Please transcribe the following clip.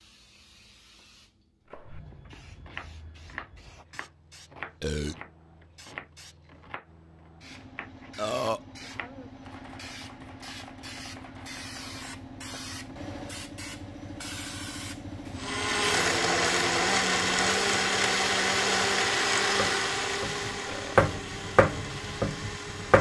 (no speech)